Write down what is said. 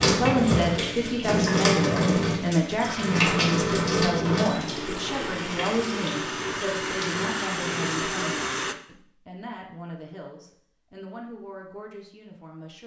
McClellan said that 50,000 men were there, and that Jackson was saying 50,000 more. Shepherd, who always knew, said that they did not number more than 20,000, and that one of the hills, and the one who wore a gorgeous uniform must